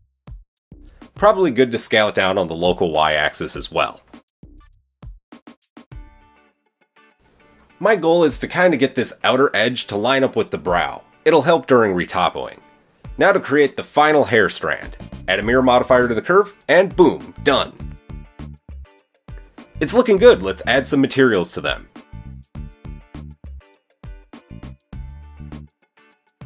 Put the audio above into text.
Probably good to scale it down on the local y-axis as well. My goal is to kind of get this outer edge to line up with the brow. It'll help during retopoing. Now to create the final hair strand. Add a mirror modifier to the curve, and boom, done. It's looking good, let's add some materials to them.